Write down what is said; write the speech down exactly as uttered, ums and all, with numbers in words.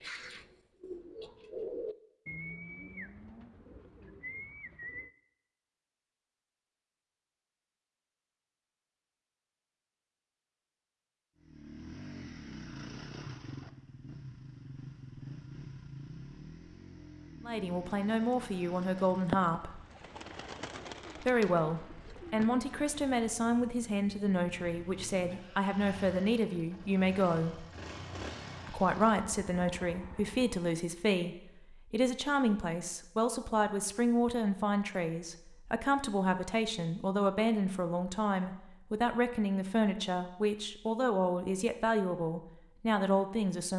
Lady will play no more for you on her golden harp. Very well. And Monte Cristo made a sign with his hand to the notary, which said, I have no further need of you, you may go. Quite right, said the notary, who feared to lose his fee. It is a charming place, well supplied with spring water and fine trees, a comfortable habitation, although abandoned for a long time, without reckoning the furniture, which, although old, is yet valuable, now that old things are so